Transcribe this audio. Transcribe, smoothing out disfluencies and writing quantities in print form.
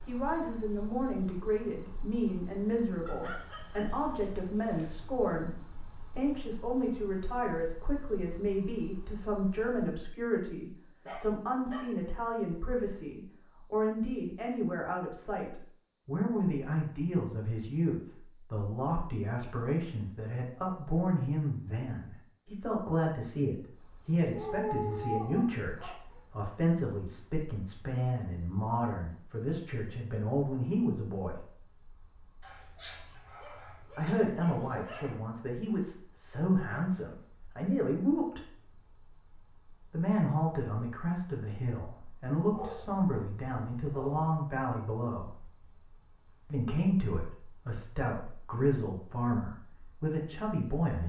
He rises in the morning degraded, mean, and miserable, an object of men's scorn, anxious only to retire as quickly as may be to some German obscurity, some unseen Italian privacy, or indeed anywhere out of sight. Where were the ideals of his youth, the lofty aspirations that had upborne him then? He felt glad to see it. He had expected to see a new church, offensively spick and span and modern, for this church had been old when he was a boy. I heard Emma White say once that he was so handsome. I nearly whooped. The man halted on the crest of the hill and looked somberly down into the long valley below. Then came to it, a stout, grizzled farmer with a chubby boy on